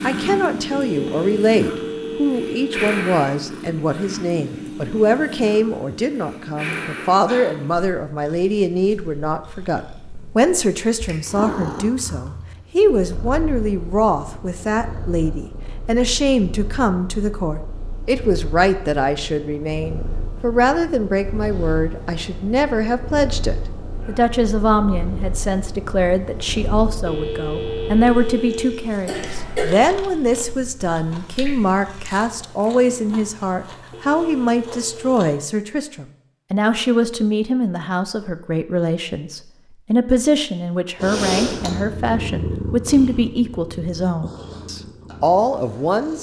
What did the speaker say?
I cannot tell you or relate who each one was and what his name, but whoever came or did not come, the father and mother of my lady in need were not forgotten. When Sir Tristram saw her do so, he was wonderly wroth with that lady, and ashamed to come to the court. It was right that I should remain, for rather than break my word, I should never have pledged it. The Duchess of Omnium had since declared that she also would go, and there were to be 2 carriages. Then when this was done, King Mark cast always in his heart how he might destroy Sir Tristram. And now she was to meet him in the house of her great relations, in a position in which her rank and her fashion would seem to be equal to his own. All of one's